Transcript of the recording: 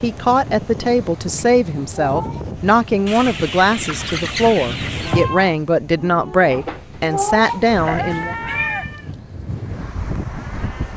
He caught at the table to save himself, knocking one of the glasses to the floor. It rang but did not break, and sat down in